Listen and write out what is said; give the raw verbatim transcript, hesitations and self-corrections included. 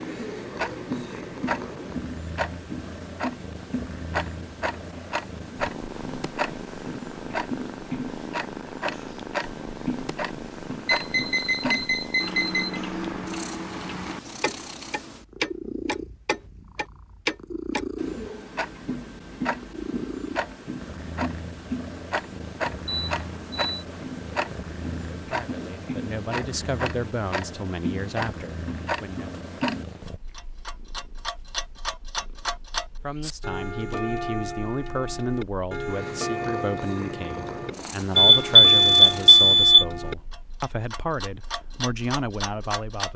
Nobody discovered their bones till many years after. When no. From this time, he believed he was the only person in the world who had the secret of opening the cave, and that all the treasure was at his sole disposal. If Jaffa had parted, Morgiana would not have Ali Baba